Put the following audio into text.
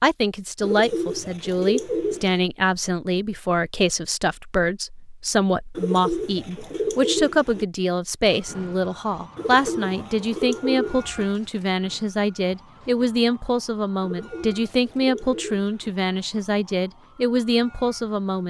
"I think it's delightful," said Julie, standing absently before a case of stuffed birds, somewhat moth-eaten, which took up a good deal of space in the little hall. "Last night, did you think me a poltroon to vanish as I did? It was the impulse of a moment. Did you think me a poltroon to vanish as I did? It was the impulse of a moment."